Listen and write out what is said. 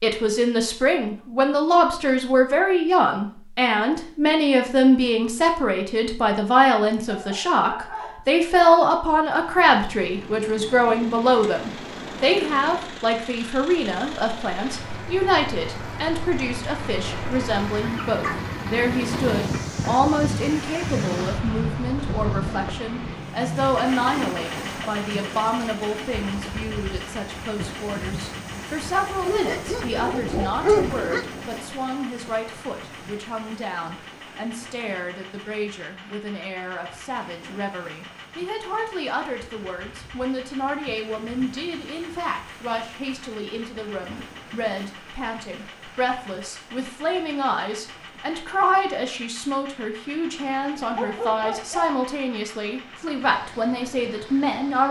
It was in the spring, when the lobsters were very young, and, many of them being separated by the violence of the shock, they fell upon a crab tree which was growing below them. They have, like the farina of plants, united, and produced a fish resembling both. There he stood, almost incapable of movement or reflection, as though annihilated by the abominable things viewed at such close quarters. For several minutes he uttered not a word, but swung his right foot, which hung down, and stared at the brazier with an air of savage reverie. He had hardly uttered the words when the Thénardier woman did, in fact, rush hastily into the room, red, panting, breathless, with flaming eyes, and cried as she smote her huge hands on her thighs simultaneously, "C'est right when they say that men are